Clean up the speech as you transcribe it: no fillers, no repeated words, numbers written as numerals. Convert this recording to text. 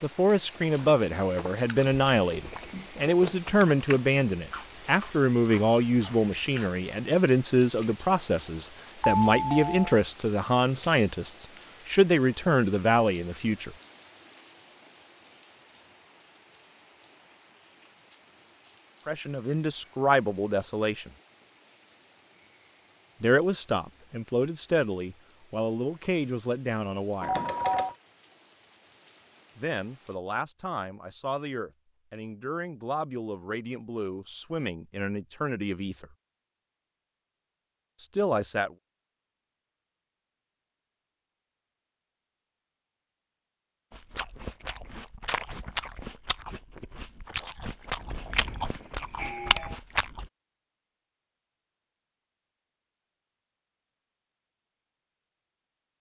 The forest screen above it, however, had been annihilated, and it was determined to abandon it, after removing all usable machinery and evidences of the processes that might be of interest to the Han scientists should they return to the valley in the future. Impression of indescribable desolation. There it was stopped and floated steadily while a little cage was let down on a wire. Then, for the last time, I saw the Earth, an enduring globule of radiant blue, swimming in an eternity of ether. Still I sat.